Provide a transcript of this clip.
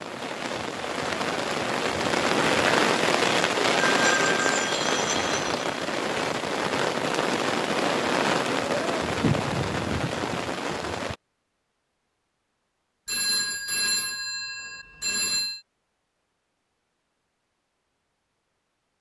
(no speech)